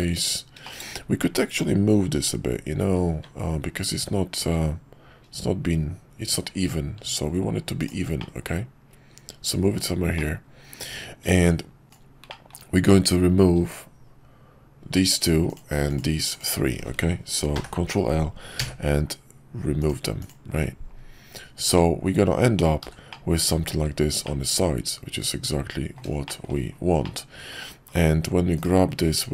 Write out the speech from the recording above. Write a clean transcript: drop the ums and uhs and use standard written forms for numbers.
We could actually move this a bit, you know, because it's not even, so we want it to be even. Okay, so move it somewhere here, and we're going to remove these 2 and these 3. Okay, so Control L and remove them, right? So we're gonna end up with something like this on the sides, which is exactly what we want. And when we grab this